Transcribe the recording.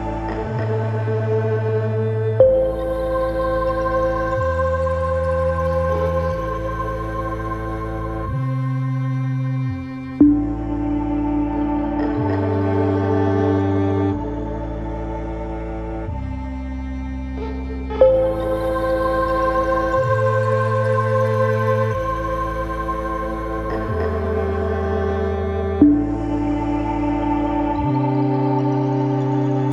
(no speech)